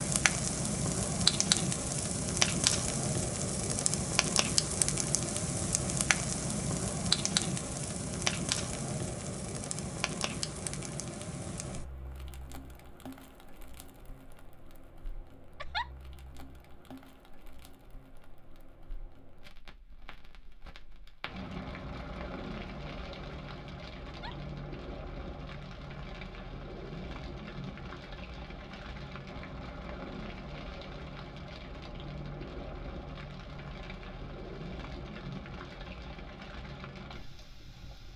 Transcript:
(no speech)